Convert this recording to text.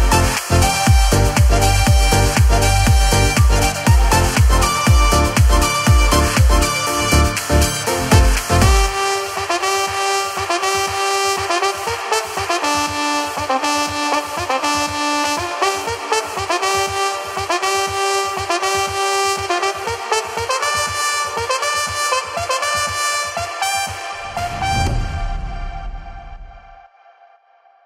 (no speech)